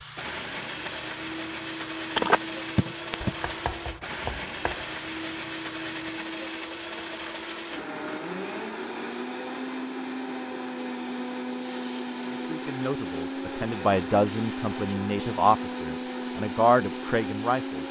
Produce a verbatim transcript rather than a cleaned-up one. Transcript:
Notables, attended by a dozen company native officers and a guard of Kragan rifles,